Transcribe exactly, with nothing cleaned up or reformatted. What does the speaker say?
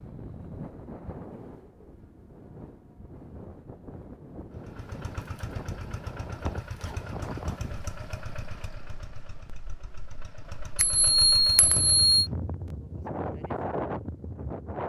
(no speech)